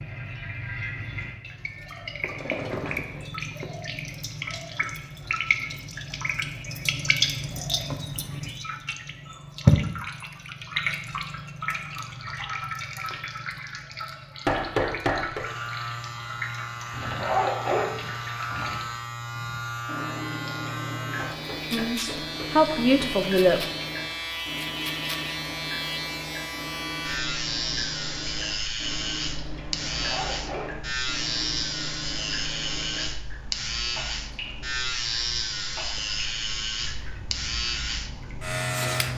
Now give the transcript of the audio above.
How beautiful he looked.